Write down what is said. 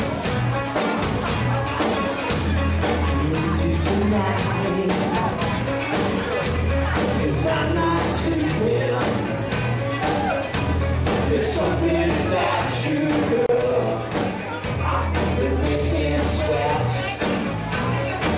(no speech)